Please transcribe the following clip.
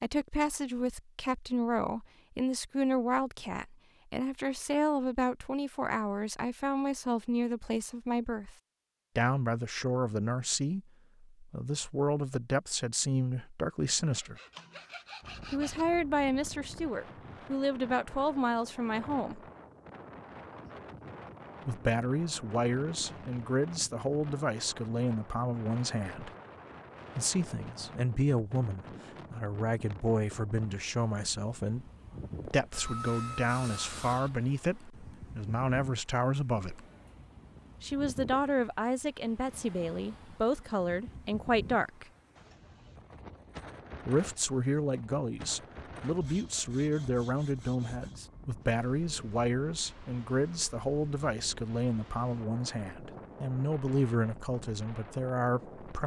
I took passage with Captain Rowe in the schooner Wildcat, and after a sail of about 24 hours, I found myself near the place of my birth. Down by the shore of the North Sea, this world of the depths had seemed darkly sinister. He was hired by a Mr. Stewart, who lived about 12 miles from my home. With batteries, wires, and grids, the whole device could lay in the palm of one's hand. And see things, and be a woman, not a ragged boy forbidden to show myself, and depths would go down as far beneath it as Mount Everest towers above it. She was the daughter of Isaac and Betsy Bailey, both colored and quite dark. Rifts were here like gullies. Little buttes reared their rounded dome heads. With batteries, wires, and grids, the whole device could lay in the palm of one's hand. I am no believer in occultism, but there are